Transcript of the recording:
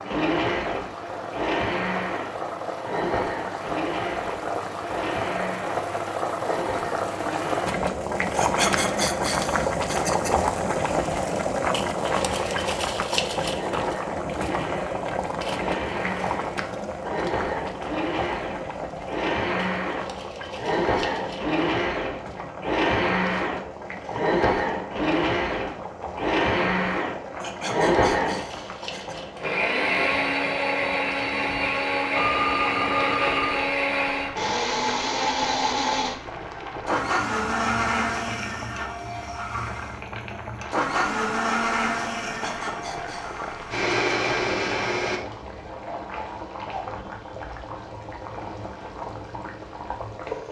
(no speech)